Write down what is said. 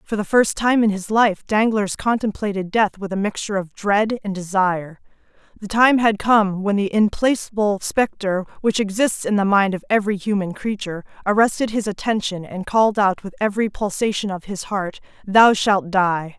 For the first time in his life, Danglars contemplated death with a mixture of dread and desire. The time had come when the implacable spectre, which exists in the mind of every human creature, arrested his attention and called out with every pulsation of his heart, "Thou shalt die!"